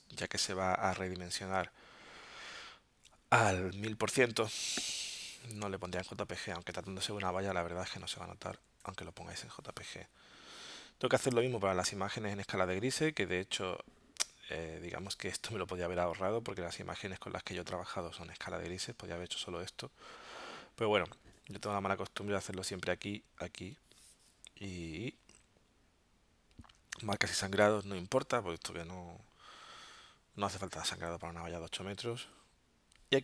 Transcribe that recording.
ya que se va a redimensionar al 1000%. No le pondría en JPG, aunque tratándose de una valla la verdad es que no se va a notar, aunque lo pongáis en JPG. Tengo que hacer lo mismo para las imágenes en escala de grises, que de hecho digamos que esto me lo podía haber ahorrado, porque las imágenes con las que yo he trabajado son escala de grises, podría haber hecho solo esto. Pero bueno, yo tengo la mala costumbre de hacerlo siempre aquí, y marcas y sangrados no importa, puesto que no hace falta sangrado para una valla de 8 metros.